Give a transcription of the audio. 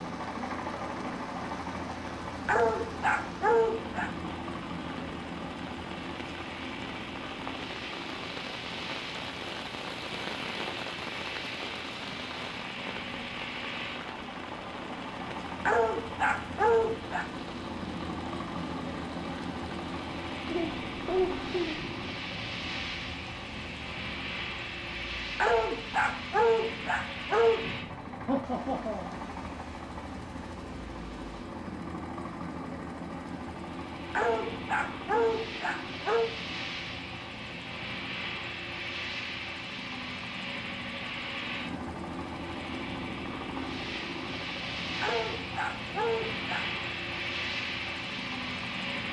(no speech)